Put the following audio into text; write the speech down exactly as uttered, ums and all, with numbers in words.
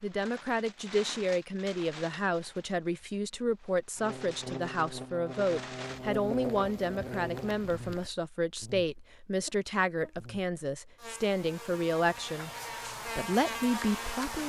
The Democratic Judiciary Committee of the House, which had refused to report suffrage to the House for a vote, had only one Democratic member from a suffrage state, Mister Taggart of Kansas, standing for re-election. But let me be properly